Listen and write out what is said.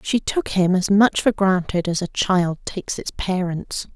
She took him as much for granted as a child takes its parents.